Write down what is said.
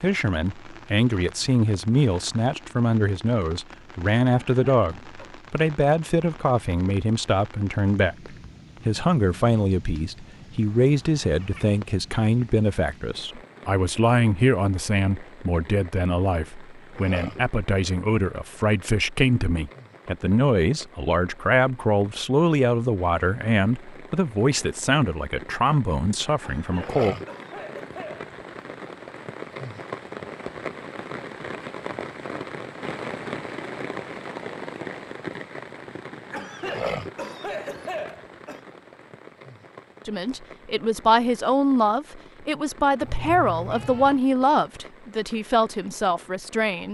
fisherman, angry at seeing his meal snatched from under his nose, ran after the dog, but a bad fit of coughing made him stop and turn back. His hunger finally appeased, he raised his head to thank his kind benefactress. "I was lying here on the sand, more dead than alive, when an appetizing odor of fried fish came to me." At the noise, a large crab crawled slowly out of the water and, with a voice that sounded like a trombone suffering from a cold, it was by his own love, it was by the peril of the one he loved, that he felt himself restrained.